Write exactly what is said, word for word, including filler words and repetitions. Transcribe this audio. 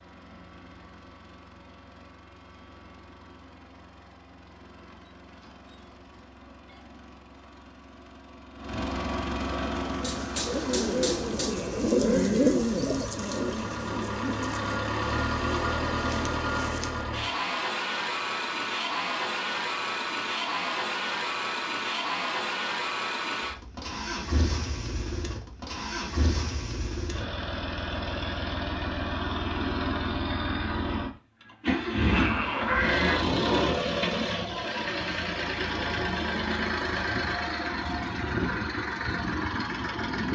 (no speech)